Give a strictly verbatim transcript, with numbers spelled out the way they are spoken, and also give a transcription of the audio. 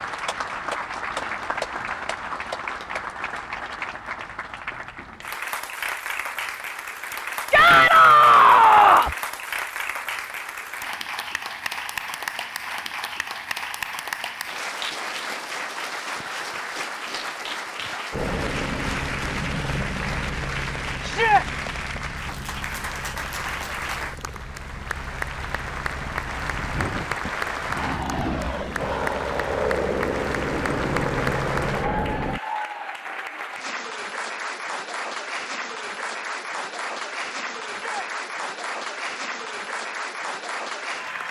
(no speech)